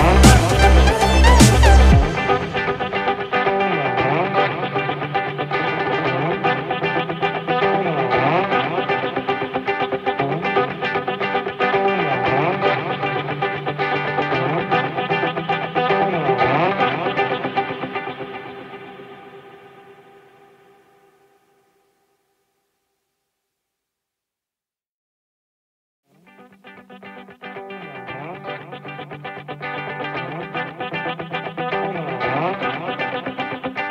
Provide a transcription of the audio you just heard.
(no speech)